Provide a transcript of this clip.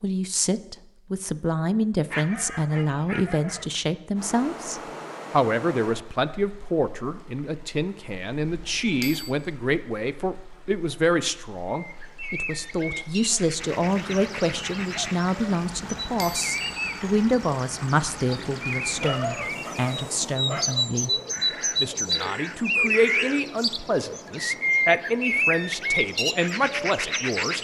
Will you sit with sublime indifference and allow events to shape themselves? However, there was plenty of porter in a tin can, and the cheese went a great way, for it was very strong. It was thought useless to argue a question which now belongs to the past. The window bars must therefore be of stone, and of stone only. Mr. Noddy, to create any unpleasantness at any friend's table, and much less at yours,